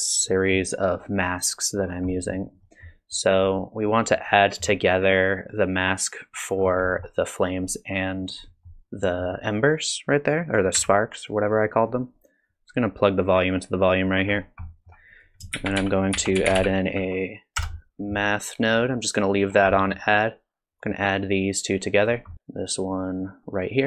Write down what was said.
series of masks that I'm using. So we want to add together the mask for the flames and the embers right there, or the sparks, whatever I called them. I'm just going to plug the volume into the volume right here. And I'm going to add in a math node. I'm just going to leave that on add. I'm going to add these two together. This one right here.